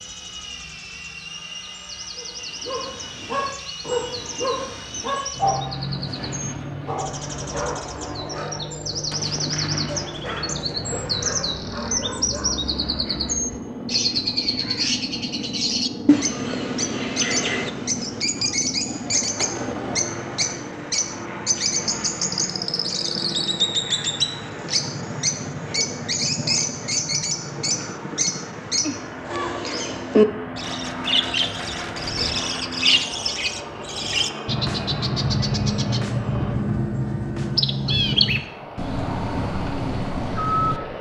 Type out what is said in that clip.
(no speech)